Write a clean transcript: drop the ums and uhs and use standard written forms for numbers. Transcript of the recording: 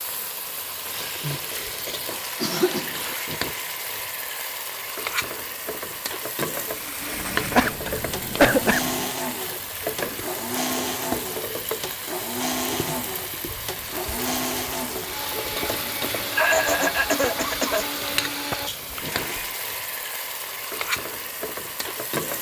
(no speech)